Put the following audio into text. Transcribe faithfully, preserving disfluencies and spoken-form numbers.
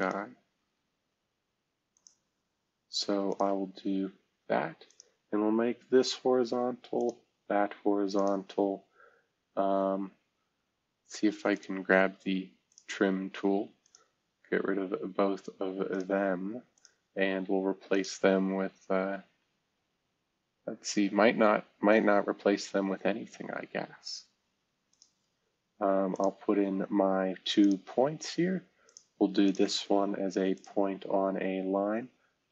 guy. So I will do that, and we'll make this horizontal, that horizontal. Um, see if I can grab the trim tool, get rid of both of them, and we'll replace them with, uh, let's see, might not, might not replace them with anything, I guess. Um, I'll put in my two points here. We'll do this one as a point on a line.